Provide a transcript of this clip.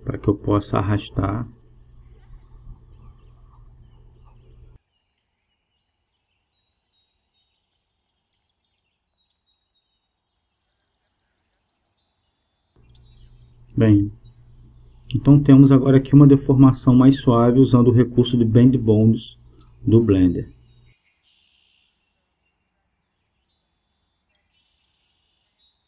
para que eu possa arrastar. Bem, então temos agora aqui uma deformação mais suave usando o recurso de Bend Bones do Blender.